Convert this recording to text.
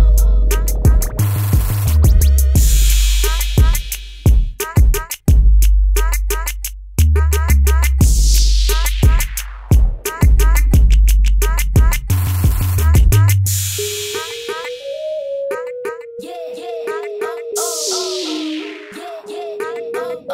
(no speech)